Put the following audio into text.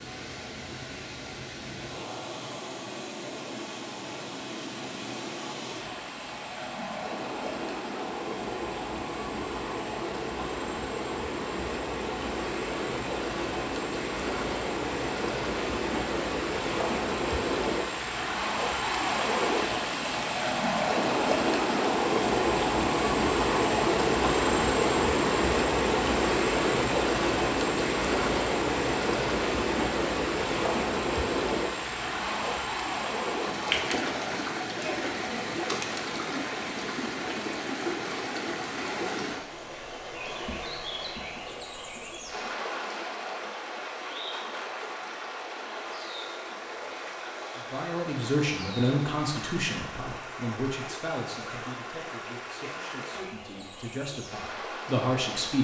Violent exertion of an unconstitutional power in which its fallacy could be detected with sufficient certainty to justify the harsh expedient